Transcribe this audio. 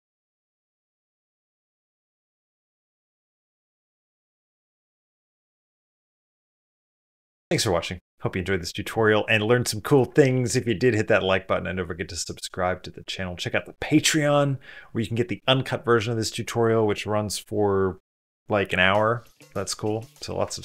Thanks for watching. Hope you enjoyed this tutorial and learned some cool things. If you did, hit that like button and don't forget to subscribe to the channel. Check out the Patreon where you can get the uncut version of this tutorial, which runs for like an hour. That's cool. So lots of